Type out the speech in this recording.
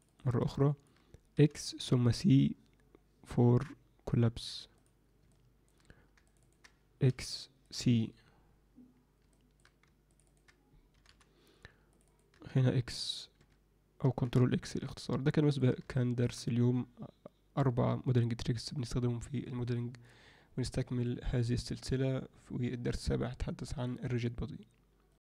مرة أخرى X ثم C for collapse X C. هنا X أو كنترول X الاختصار. ده كان درس اليوم 4 موديلنج تريكس بنستخدمهم في الموديلنج، ونستكمل هذه السلسلة والدرس 7 يتحدث عن الريجيد بودي.